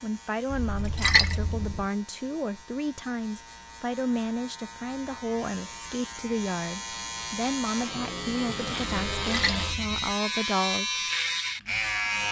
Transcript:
When Fido and Mama Cat had circled the barn 2 or 3 times, Fido managed to find the hole and escape to the yard. Then Mama Cat came over to the basket and saw all the dolls.